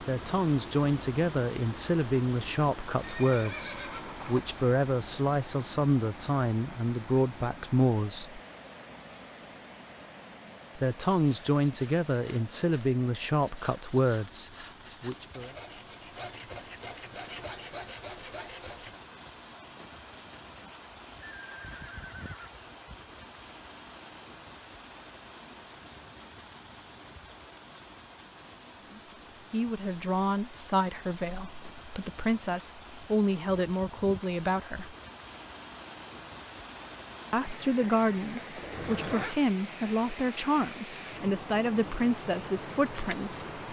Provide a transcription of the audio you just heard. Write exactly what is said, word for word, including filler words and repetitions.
Their tongues join together in syllabing the sharp-cut words, which forever slice asunder time and the broad-backed moors. Their tongues join together in syllabing the sharp-cut words, which forever... He would have drawn aside her veil, but the princess only held it more closely about her. Passed through the gardens, which for him had lost their charm, and the sight of the princess's footprints